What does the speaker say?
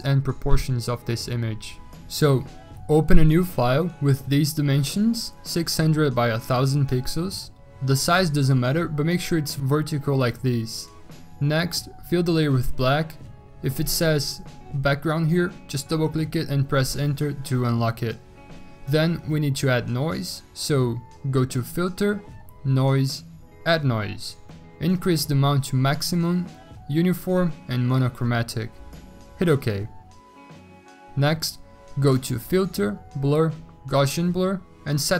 and proportions of this image. So open a new file with these dimensions, 600 by 1000 pixels. The size doesn't matter, but make sure it's vertical like this. Next, fill the layer with black. If it says background here, just double click it and press enter to unlock it. Then we need to add noise, so go to filter, noise, add noise. Increase the amount to maximum, uniform and monochromatic. Hit OK. Next, go to filter, blur, Gaussian blur and set